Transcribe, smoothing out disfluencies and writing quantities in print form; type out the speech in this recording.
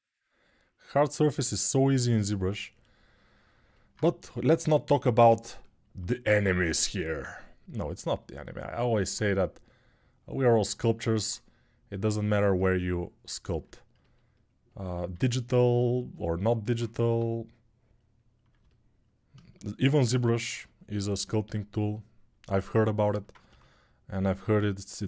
Hard surface is so easy in ZBrush. But let's not talk about the enemies here. No, it's not the enemy. I always say that we are all sculptors. It doesn't matter where you sculpt. Digital or not digital. Even ZBrush is a sculpting tool. I've heard about it. And I've heard it's